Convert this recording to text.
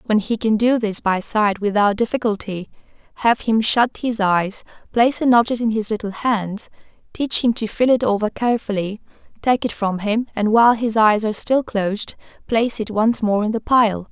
When he can do this by sight without difficulty, have him shut his eyes, place an object in his little hands, teach him to feel it over carefully, take it from him, and while his eyes are still closed, place it once more in the pile.